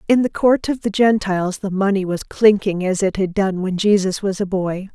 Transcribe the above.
In the court of the Gentiles, the money was clinking as it had done when Jesus was a boy.